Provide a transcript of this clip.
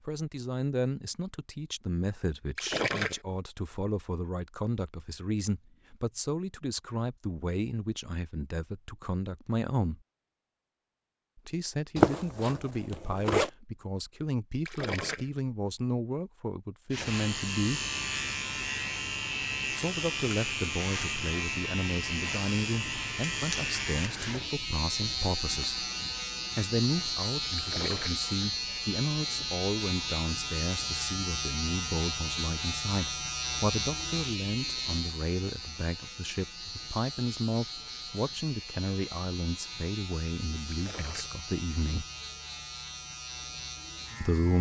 Present design, then, is not to teach the method which each ought to follow for the right conduct of his reason, but solely to describe the way in which I have endeavored to conduct my own. T said he didn't want to be a pirate because killing people and stealing was no work for a good fisherman to do. So the doctor left the boy to play with the animals in the dining room and went upstairs to look for passing porpoises. As they moved out into the open sea, the animals all went downstairs to see what the new boat was like inside, while the doctor leaned on the rail at the back of the ship with a pipe in his mouth, watching the Canary Islands fade away in the blue dusk of the evening. The room